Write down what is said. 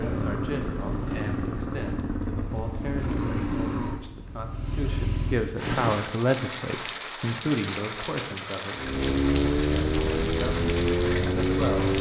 These are general and extend the whole territory over which the Constitution gives it power to legislate, including those portions of it which concern the government, as well